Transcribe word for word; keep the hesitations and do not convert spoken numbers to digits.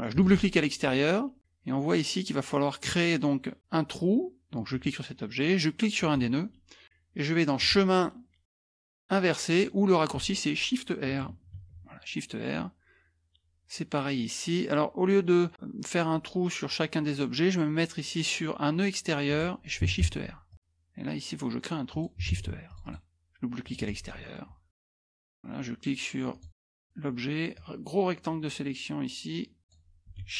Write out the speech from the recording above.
Voilà, je double-clique à l'extérieur, et on voit ici qu'il va falloir créer donc un trou, donc je clique sur cet objet, je clique sur un des nœuds, et je vais dans chemin inversé, où le raccourci c'est Shift R. Voilà, Shift R. C'est pareil ici. Alors au lieu de faire un trou sur chacun des objets, je vais me mettre ici sur un nœud extérieur, et je fais Shift R. Et là ici il faut que je crée un trou, Shift R. Voilà. Je double-clique à l'extérieur. Voilà, je clique sur l'objet, gros rectangle de sélection ici,